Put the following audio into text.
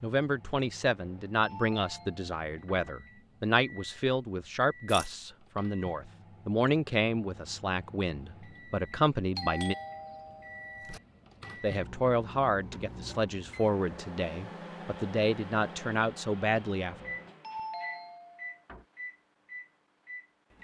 November 27 did not bring us the desired weather. The night was filled with sharp gusts from the north. The morning came with a slack wind, but accompanied by They have toiled hard to get the sledges forward today, but the day did not turn out so badly after.